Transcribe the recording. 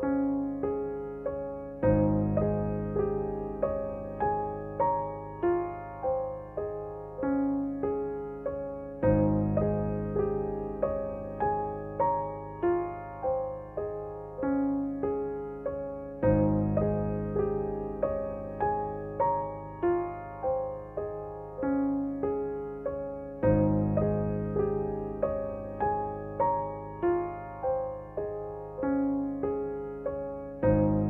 (no speech)